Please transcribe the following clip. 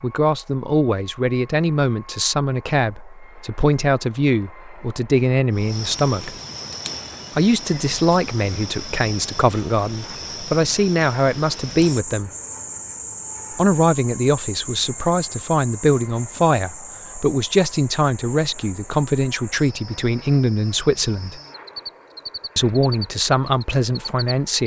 would grasp them always, ready at any moment to summon a cab, to point out a view, or to dig an enemy in the stomach. I used to dislike men who took canes to Covent Garden, but I see now how it must have been with them. On arriving at the office, was surprised to find the building on fire, but was just in time to rescue the confidential treaty between England and Switzerland. It's a warning to some unpleasant financier